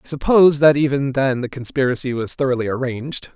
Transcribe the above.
Suppose that even then the conspiracy was thoroughly arranged.